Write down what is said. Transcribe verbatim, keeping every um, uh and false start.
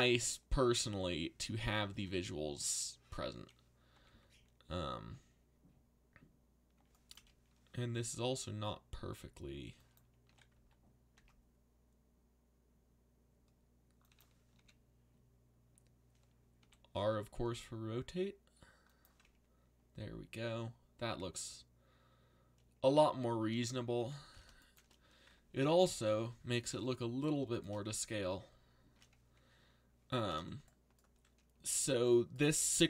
nice personally to have the visuals present. Um, and this is also not perfectly R, of course, for rotate. There we go. That looks a lot more reasonable. It also makes it look a little bit more to scale. Um, so this